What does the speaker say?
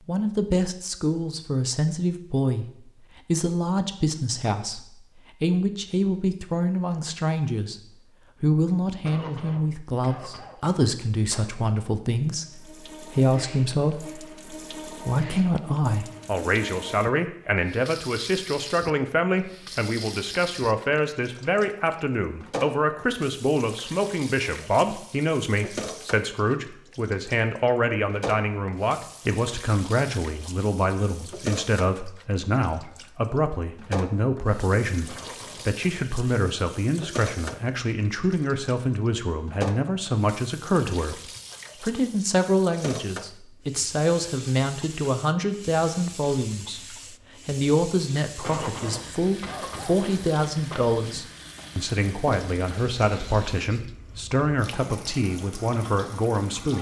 One of the best schools for a sensitive boy is a large business house, in which he will be thrown among strangers who will not handle him with gloves. Others can do such wonderful things, he asked himself. Why cannot I? I'll raise your salary and endeavour to assist your struggling family, and we will discuss your affairs this very afternoon over a Christmas bowl of smoking bishop. Bob, he knows me, said Scrooge, with his hand already on the dining room lock. It was to come gradually, little by little, instead of, as now, abruptly and with no preparation. That she should permit herself the indiscretion of actually intruding herself into his room had never so much as occurred to her. Printed in several languages, its sales have mounted to 100,000 volumes, and the author's net profit is full $40,000. And sitting quietly on her side of the partition, stirring her cup of tea with one of her Gorham spoons,